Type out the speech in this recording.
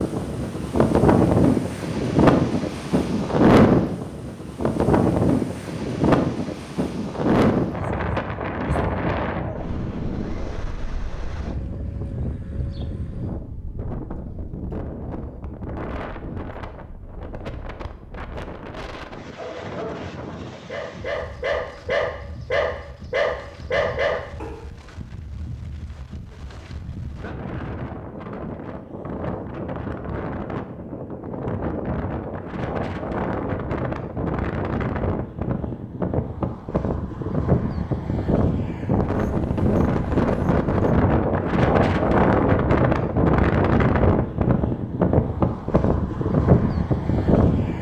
(no speech)